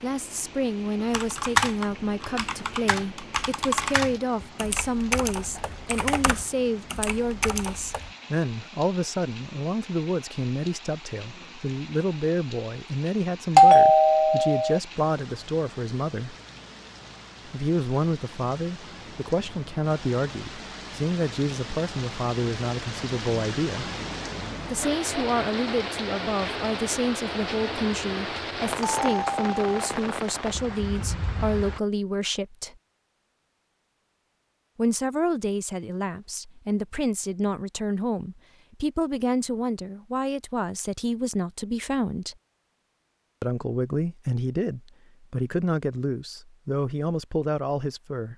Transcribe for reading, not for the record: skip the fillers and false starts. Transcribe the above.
Last spring, when I was taking out my cub to play, it was carried off by some boys, and only saved by your goodness. Then, all of a sudden, along through the woods came Nettie Stubtail, the little bear boy, and Nettie had some butter, which he had just bought at the store for his mother. If he was one with the Father, the question cannot be argued, seeing that Jesus apart from the Father is not a conceivable idea. The saints who are alluded to above are the saints of the whole country, as distinct from those who, for special deeds, are locally worshipped. When several days had elapsed, and the prince did not return home, people began to wonder why it was that he was not to be found. But Uncle Wiggily, and he did, but he could not get loose, though he almost pulled out all his fur.